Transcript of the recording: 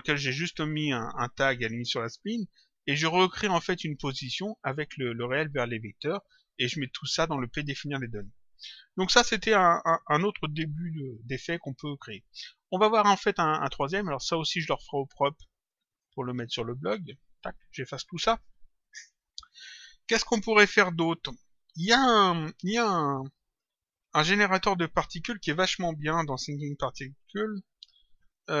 lequel j'ai juste mis un tag aligné sur la spline, et je recrée en fait une position avec le réel vers les vecteurs, et je mets tout ça dans le P définir les données. Donc ça c'était un autre début d'effet qu'on peut créer. On va voir en fait un troisième, alors ça aussi je le referai au propre pour le mettre sur le blog. Tac, j'efface tout ça. Qu'est-ce qu'on pourrait faire d'autre? Il y a un générateur de particules qui est vachement bien dans Thinking Particle.